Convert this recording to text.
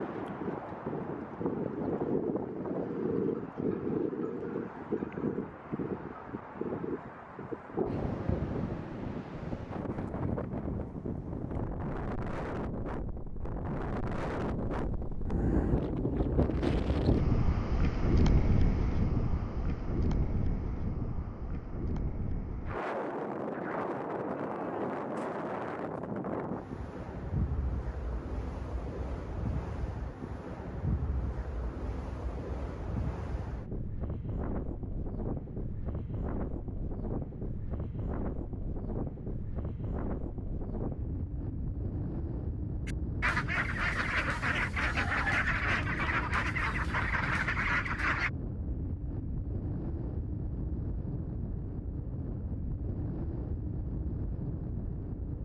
(no speech)